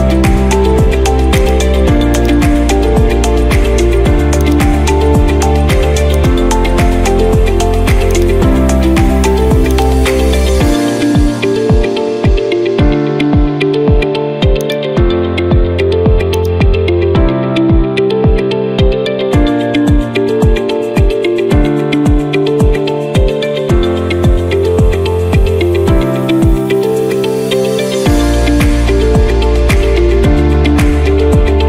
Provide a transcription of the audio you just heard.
(no speech)